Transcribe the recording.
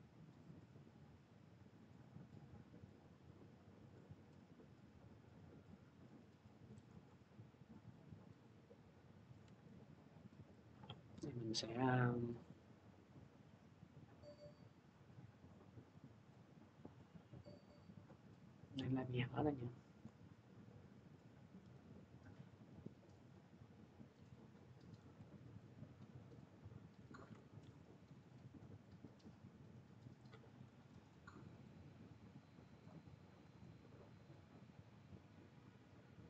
Thì mình sẽ nên làm nhỏ lên nhỉ.